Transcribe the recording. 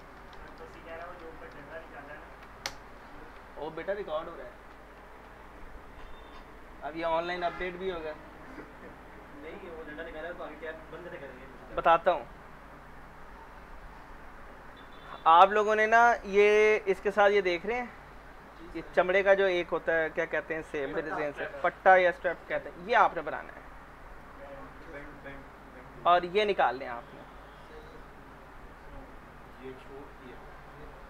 ओ बेटा रिकॉर्ड हो रहा है। अब ये ऑनलाइन अपडेट भी होगा। नहीं वो डंडा निकाला है तो आगे क्या बंद कैसे करेंगे बताता हूँ। आप लोगों ने ना ये इसके साथ ये देख रहे हैं, ये चमड़े का जो एक होता है क्या कहते हैं से मेरे ज़हन से पट्टा या स्ट्रैप कहते हैं, ये आपने बनाना है और ये निकाल लें आपने।